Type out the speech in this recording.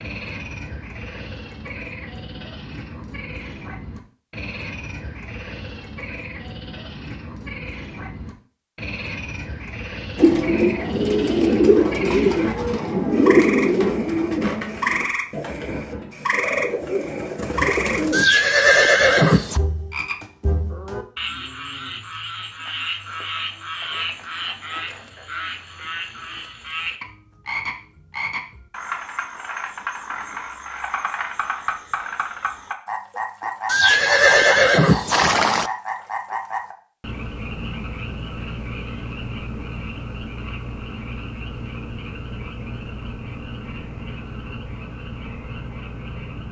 (no speech)